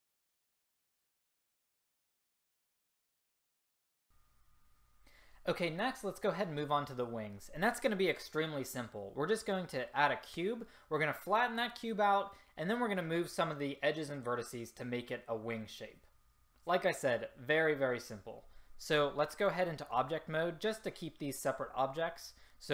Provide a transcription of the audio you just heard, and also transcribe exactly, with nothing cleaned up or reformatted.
Okay, next let's go ahead and move on to the wings, and that's going to be extremely simple. We're just going to add a cube, we're going to flatten that cube out, and then we're going to move some of the edges and vertices to make it a wing shape. Like I said, very, very simple. So let's go ahead into object mode just to keep these separate objects. So